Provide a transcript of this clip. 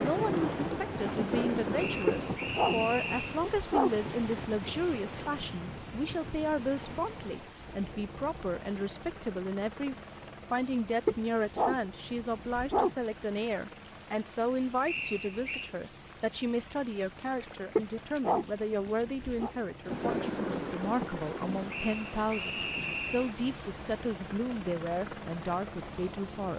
No one will suspect us of being adventurers, for as long as we live in this luxurious fashion, we shall pay our bills promptly, and be proper and respectable in every Finding death near at hand, she is obliged to select an heir, and so invites you to visit her, that she may study your character and determine whether you are worthy to inherit her fortune. Remarkable among 10,000, so deep with settled gloom they were, and dark with fatal sorrow.